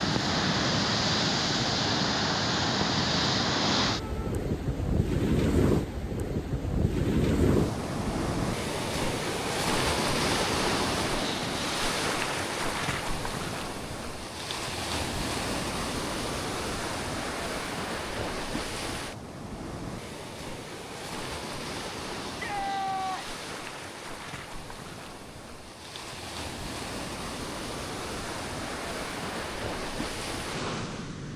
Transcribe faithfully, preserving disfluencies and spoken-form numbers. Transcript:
(no speech)